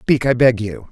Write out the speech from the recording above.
Speak, I beg you.